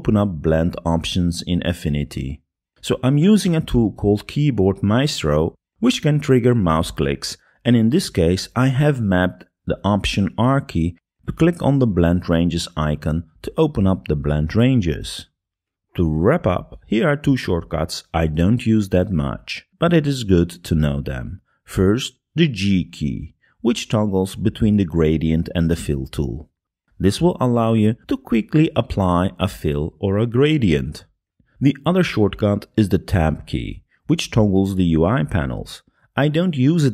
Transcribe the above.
open up blend options in Affinity. So I'm using a tool called Keyboard Maestro, which can trigger mouse clicks, and in this case I have mapped the option R key to click on the blend ranges icon to open up the blend ranges. To wrap up, here are two shortcuts. I don't use that much, but it is good to know them. First, the G key, which toggles between the gradient and the fill tool. This will allow you to quickly apply a fill or a gradient. The other shortcut is the Tab key, which toggles the UI panels. I don't use it